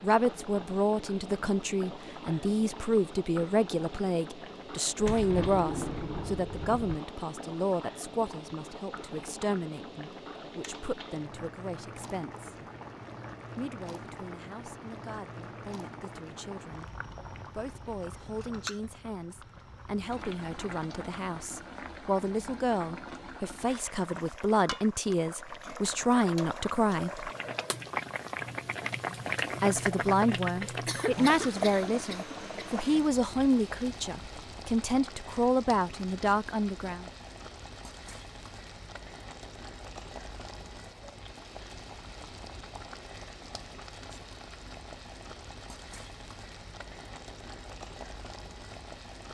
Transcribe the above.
Rabbits were brought into the country, and these proved to be a regular plague, destroying the grass, so that the government passed a law that squatters must help to exterminate them, which put them to a great expense. Midway between the house and the garden, they met the three children, both boys holding Jean's hands and helping her to run to the house, while the little girl, her face covered with blood and tears, was trying not to cry. As for the blind worm, it mattered very little, for he was a homely creature, content to crawl about in the dark underground.